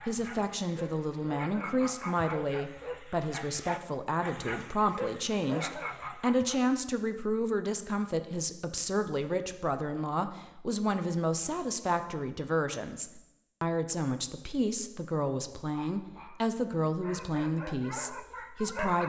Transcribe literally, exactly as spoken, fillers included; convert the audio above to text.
His affection for the little man increased mightily, but his respectful attitude promptly changed, and a chance to reprove or discomfit his absurdly rich brother-in-law was one of his most satisfactory diversions. He admired so much the piece the girl was playing as the girl who was playing the piece. His pride